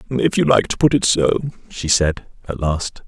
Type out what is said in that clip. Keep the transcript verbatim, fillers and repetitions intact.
"If you like to put it so," she said, at last.